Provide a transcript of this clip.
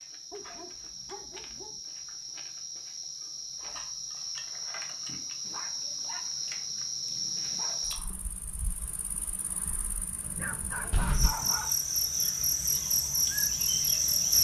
(no speech)